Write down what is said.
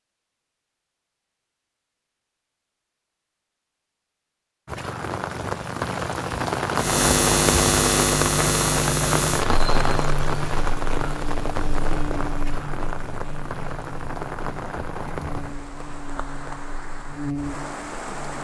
(no speech)